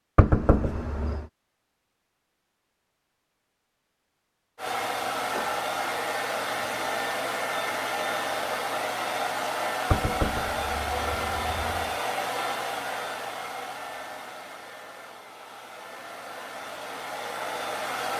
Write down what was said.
(no speech)